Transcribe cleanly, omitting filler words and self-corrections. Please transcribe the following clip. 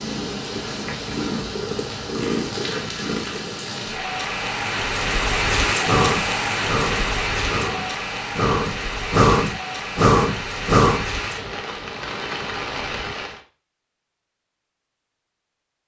(no speech)